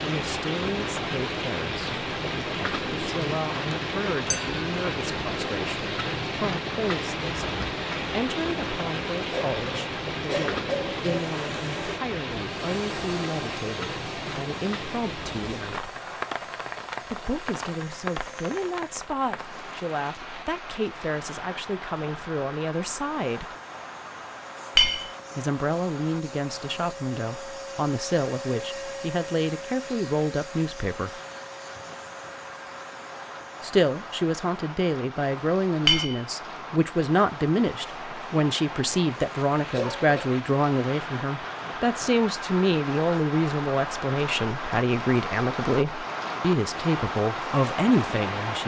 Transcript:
Mysterious Kate Ferris. Priscilla on the verge of nervous prostration from holes this time, entered upon her college career in an entirely unpremeditated and impromptu manner. The book is getting so thin in that spot, she laughed. That Kate Ferris is actually coming through on the other side. His umbrella leaned against a shop window, on the sill of which he had laid a carefully rolled-up newspaper. Still, she was haunted daily by a growing uneasiness, which was not diminished when she perceived that Veronica was gradually drawing away from her. That seems to me the only reasonable explanation, Patty agreed amicably. She is capable of anything when she